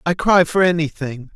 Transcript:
I cry for anything.